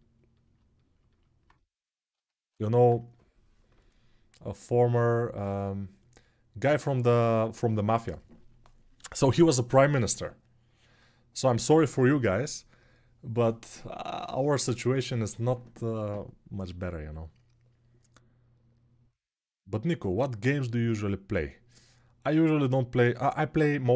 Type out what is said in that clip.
You know, a former guy from the mafia. So he was a prime minister. So I'm sorry for you guys, but our situation is not much better, you know. But Nico, what games do you usually play? I usually don't play. I play